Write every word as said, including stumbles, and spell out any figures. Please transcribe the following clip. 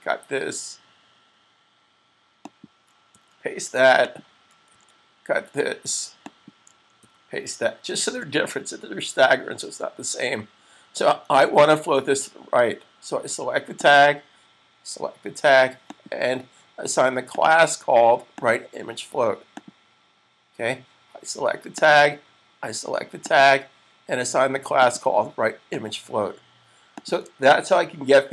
got this, paste that, cut this, paste that, just so they're different, so they're staggering, so it's not the same. So I want to float this to the right. So I select the tag, select the tag, and assign the class called WriteImageFloat. Okay, I select the tag, I select the tag, and assign the class called WriteImageFloat. So that's how I can get